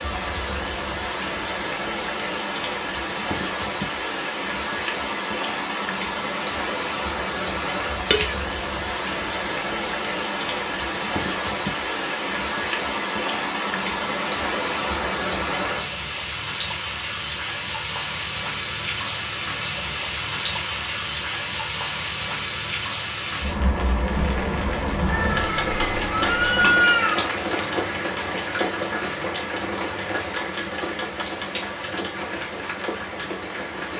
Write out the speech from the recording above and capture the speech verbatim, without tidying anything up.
(no speech)